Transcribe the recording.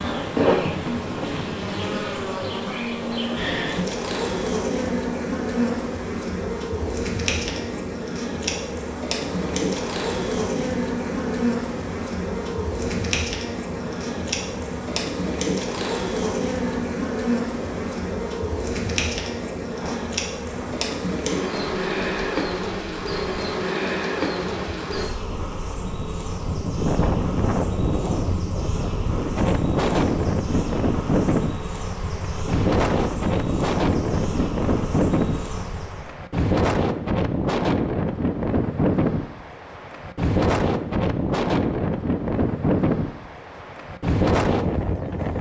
(no speech)